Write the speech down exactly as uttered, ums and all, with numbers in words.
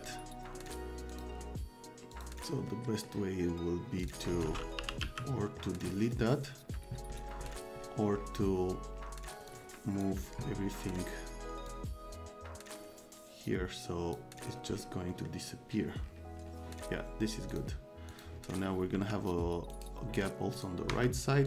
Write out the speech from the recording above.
So the best way will be to or to delete that or to move everything here, so it's just going to disappear. Yeah, this is good. So now we're gonna have a, a gap also on the right side.